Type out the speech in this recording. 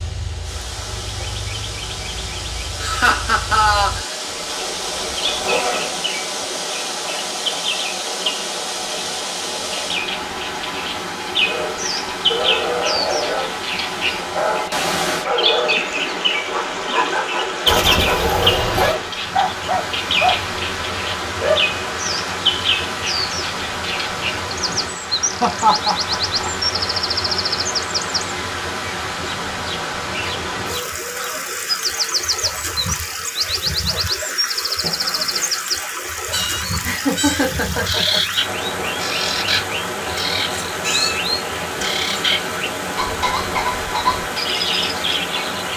(no speech)